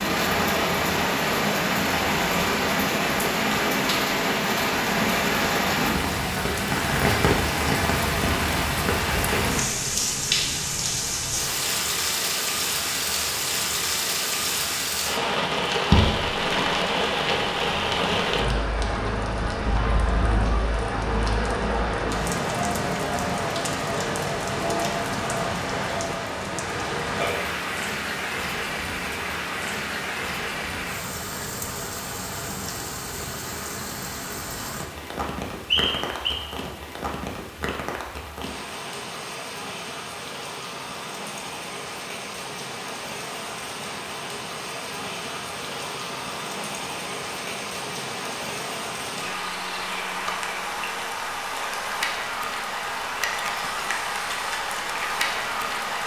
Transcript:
(no speech)